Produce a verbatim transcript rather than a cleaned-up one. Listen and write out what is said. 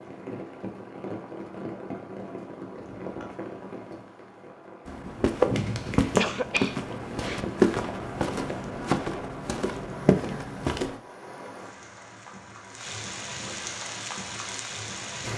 (no speech)